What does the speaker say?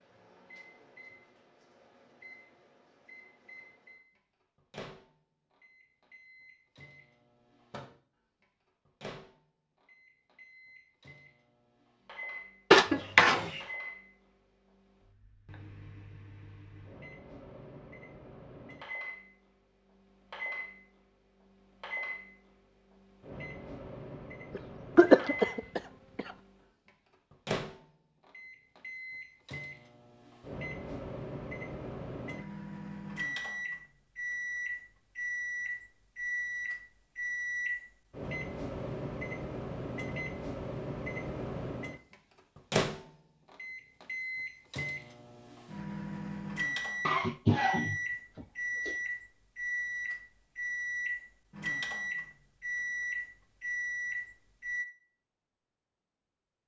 (no speech)